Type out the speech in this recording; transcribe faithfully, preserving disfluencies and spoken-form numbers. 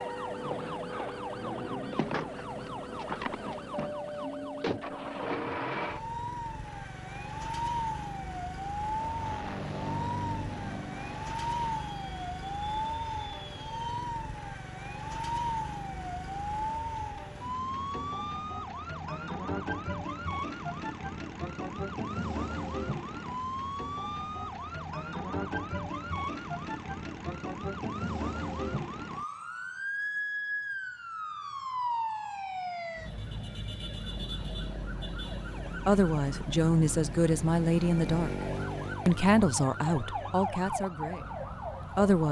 Otherwise, Joan is as good as my lady in the dark. When candles are out, all cats are gray. Otherwise,